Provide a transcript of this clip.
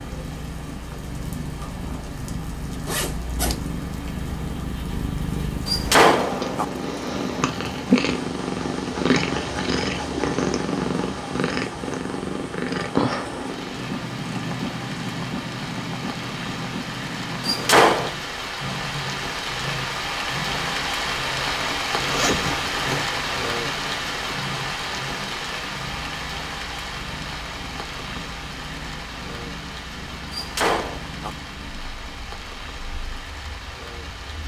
(no speech)